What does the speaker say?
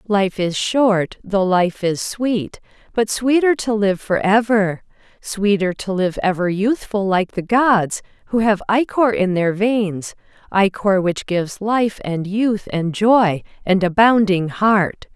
Life is short, though life is sweet, but sweeter to live forever. Sweeter to live ever youthful like the gods, who have ichor in their veins, ichor which gives life and youth and joy and abounding heart.